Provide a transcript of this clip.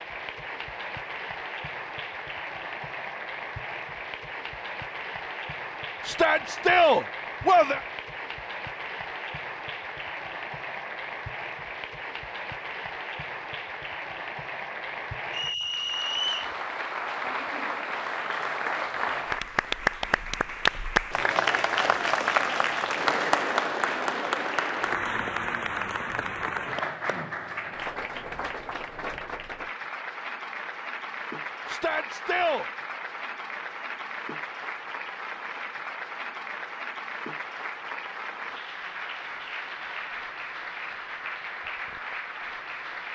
Stand still! Well, stand still!